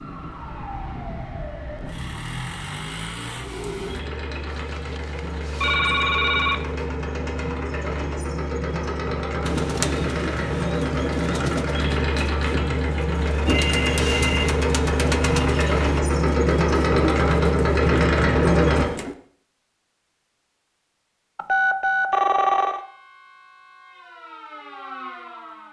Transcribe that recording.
(no speech)